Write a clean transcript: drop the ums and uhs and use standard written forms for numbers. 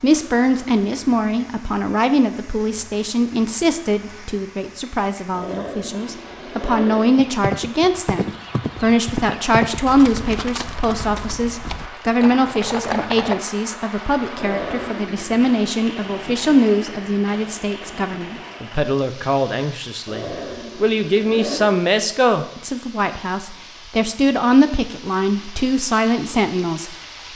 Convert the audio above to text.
Miss Burns and Miss Morey, upon arriving at the police station, insisted, to the great surprise of all the officials, upon knowing the charge against them. Furnished without charge to all newspapers, post offices, government officials, and agencies of a public character for the dissemination of official news of the United States government. The peddler called anxiously, "Will you give me some mescal?" Of the White House there stood on the picket line 2 silent sentinels,